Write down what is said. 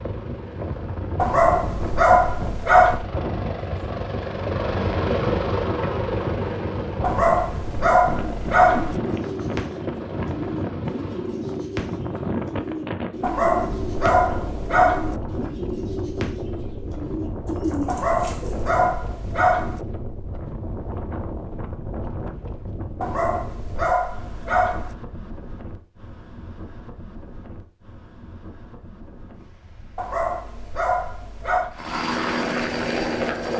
(no speech)